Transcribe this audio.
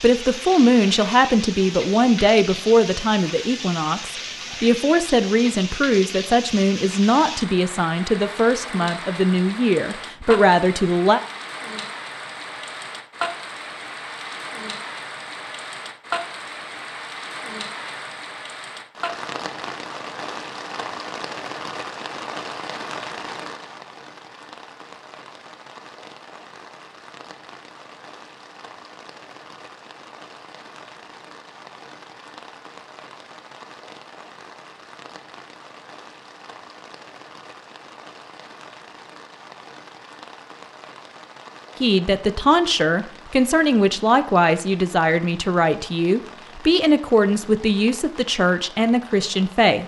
But if the full moon shall happen to be but 1 day before the time of the equinox, the aforesaid reason proves that such moon is not to be assigned to the first month of the new year, but rather to the last. Heed that the tonsure, concerning which likewise you desired me to write to you, be in accordance with the use of the Church and the Christian faith,